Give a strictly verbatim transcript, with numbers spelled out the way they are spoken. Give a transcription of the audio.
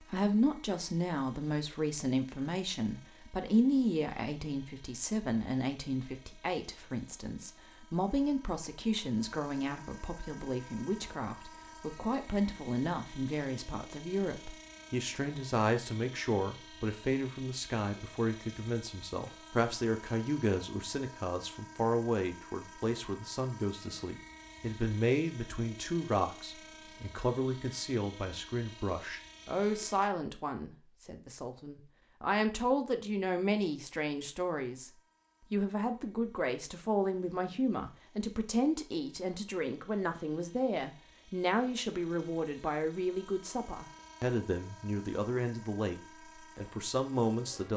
I have not just now the most recent information, but in the year eighteen fifty-seven and eighteen fifty-eight, for instance, mobbing and prosecutions growing out of a popular belief in witchcraft were quite plentiful enough in various parts of Europe. He strained his eyes to make sure, but it faded from the sky before he could convince himself. Perhaps they are Cayugas or Sinecas from far away toward the place where the sun goes to sleep. It had been made between two rocks, and cleverly concealed by a screen of brush. "O Silent One," said the Sultan, "I am told that you know many strange stories. You have had the good grace to fall in with my humour, and to pretend to eat and to drink when nothing was there. Now you shall be rewarded by a really good supper." I headed them near the other end of the lake, and for some moments the